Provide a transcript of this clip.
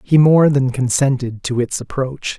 He more than consented to its approach.